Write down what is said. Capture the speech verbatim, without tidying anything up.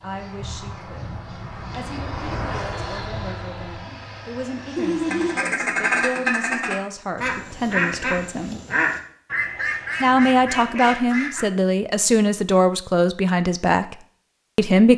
I wish she could. As he repeated the words over and over again, there was an eagerness in his voice that filled Missus Dale's heart with tenderness towards him. "Now may I talk about him?" said Lily, as soon as the door was closed behind his back. "Him because